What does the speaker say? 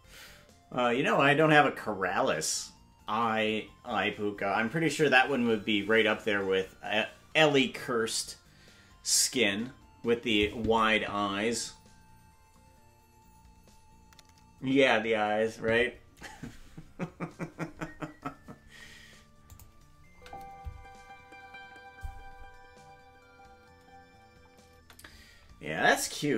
You know, I don't have a Keralis. Puka. I'm pretty sure that one would be right up there with Ellie Cursed skin with the wide eyes. Yeah, the eyes, right? Yeah, that's cute.